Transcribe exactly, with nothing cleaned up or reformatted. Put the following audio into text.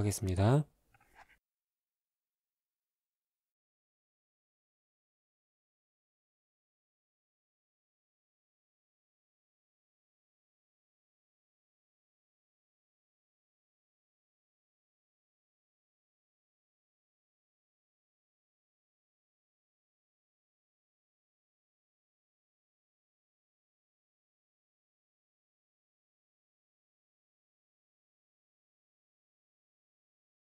하겠습니다.